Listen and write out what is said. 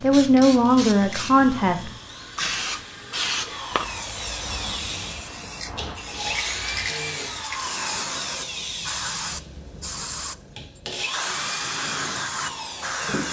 There was no longer a contest.